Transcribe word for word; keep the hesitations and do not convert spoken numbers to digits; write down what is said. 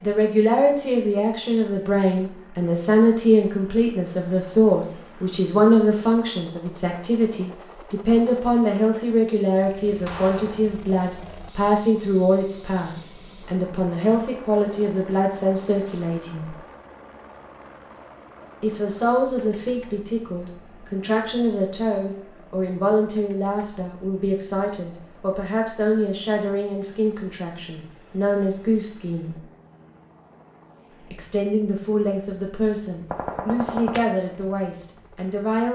The regularity of the action of the brain and the sanity and completeness of the thought, which is one of the functions of its activity, depend upon the healthy regularity of the quantity of blood passing through all its parts, and upon the healthy quality of the blood cells circulating. If the soles of the feet be tickled, contraction of the toes, or involuntary laughter will be excited, or perhaps only a shuddering and skin contraction, known as goose skin. Extending the full length of the person, loosely gathered at the waist, and the